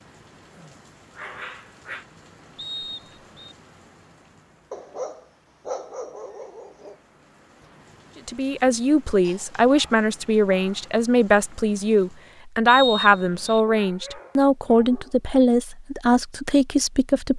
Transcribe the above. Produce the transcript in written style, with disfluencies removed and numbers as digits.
To be as you please. I wish matters to be arranged as may best please you, and I will have them so arranged. Now called into the palace and asked to take his pick of the